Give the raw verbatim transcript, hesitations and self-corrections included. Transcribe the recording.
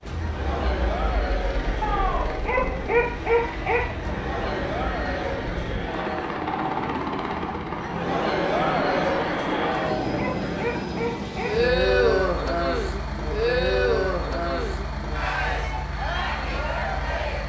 Boo. Mm-mm. Boo. Mm-mm.